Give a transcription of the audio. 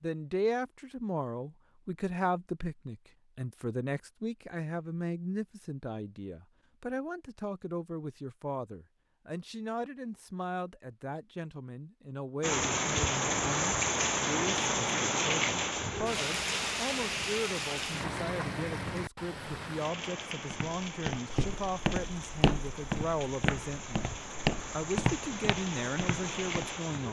Then day after tomorrow we could have the picnic. And for the next week I have a magnificent idea, but I want to talk it over with your father." And she nodded and smiled at that gentleman in a way which made him almost as serious as the children. Bartle, almost irritable from desire to get a close grip with the objects of his long journey, shook off Breton's hand with a growl of resentment. "I wish we could get in there and overhear what's going on.